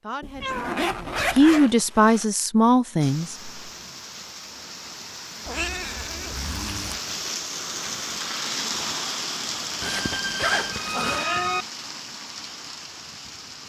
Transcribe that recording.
God had tried. He who despises small things